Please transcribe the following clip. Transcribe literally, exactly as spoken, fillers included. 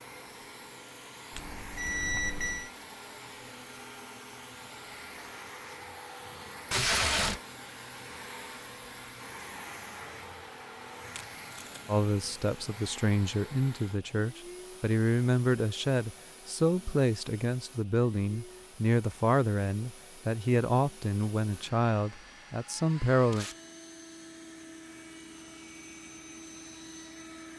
All the steps of the stranger into the church, but he remembered a shed so placed against the building near the farther end that he had often, when a child, at some peril